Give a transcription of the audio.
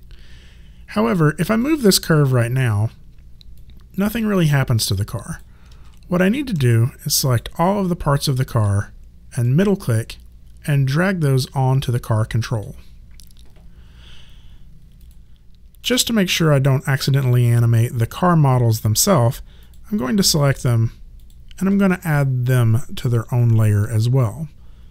However, if I move this curve right now, nothing really happens to the car. What I need to do is select all of the parts of the car and middle click and drag those onto the car control. Just to make sure I don't accidentally animate the car models themselves, I'm going to select them and I'm going to add them to their own layer as well.